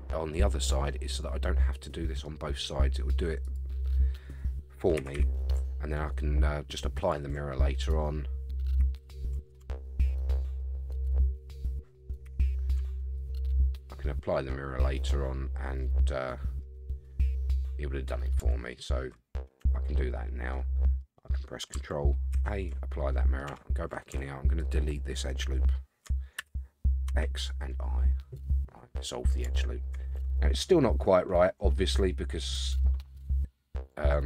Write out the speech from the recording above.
on the other side is so that I don't have to do this on both sides. It will do it for me, and then I can just apply the mirror later on. I can apply the mirror later on, and it would have done it for me. So I can do that now. I can press Control A, apply that mirror, and go back in here. I'm going to delete this edge loop. X and I. Right, dissolve the edge loop. Now it's still not quite right, obviously, because